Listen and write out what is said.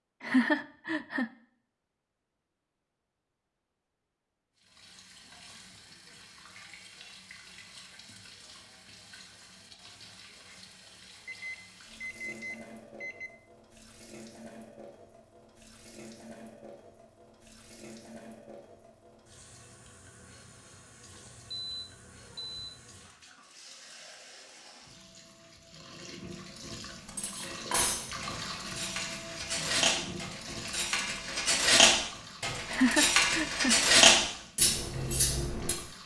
(no speech)